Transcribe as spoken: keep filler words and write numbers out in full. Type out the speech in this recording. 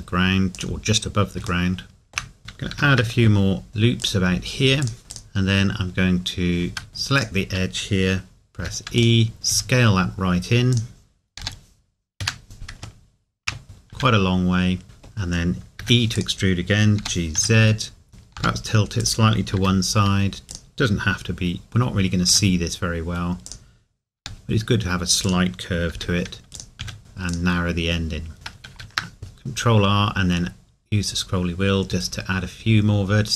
ground, or just above the ground. I'm going to add a few more loops about here, and then I'm going to select the edge here, press E, scale that right in, quite a long way, and then E to extrude again, G Z, perhaps tilt it slightly to one side. Doesn't have to be, we're not really going to see this very well, but it's good to have a slight curve to it and narrow the end in. Control R and then use the scrolly wheel just to add a few more vertices.